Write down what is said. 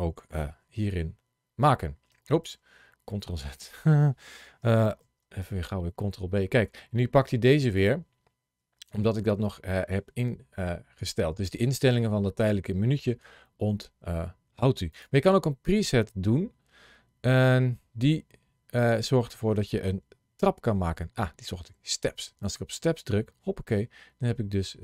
ook hierin maken. Oeps, Ctrl-Z. Even weer gauw weer Ctrl-B. Kijk, nu pakt hij deze weer, omdat ik dat nog heb ingesteld. Dus de instellingen van dat tijdelijke menuutje onthoudt u. Maar je kan ook een preset doen. En die zorgt ervoor dat je een trap kan maken. Die zocht ik. Steps. En als ik op steps druk, hoppakee, dan heb ik dus